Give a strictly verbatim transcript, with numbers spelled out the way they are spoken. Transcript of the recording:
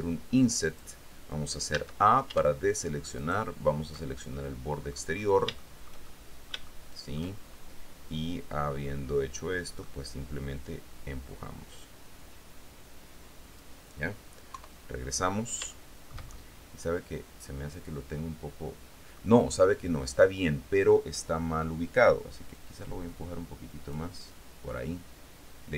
un insert, vamos a hacer A para deseleccionar, vamos a seleccionar el borde exterior, ¿sí? Y habiendo hecho esto, pues simplemente empujamos. ¿Ya? Regresamos. Y sabe que se me hace que lo tengo un poco... No, sabe que no, está bien, pero está mal ubicado. Así que quizás lo voy a empujar un poquitito más por ahí.